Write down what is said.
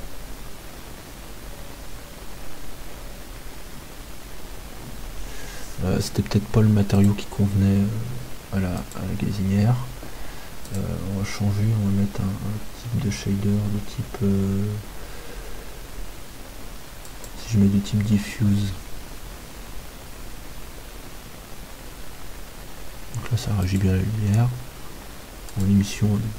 C'était peut-être pas le matériau qui convenait à la gazinière. On va changer, on va mettre un type de shader de type si je mets du type diffuse, donc là ça réagit bien la lumière. En émission on est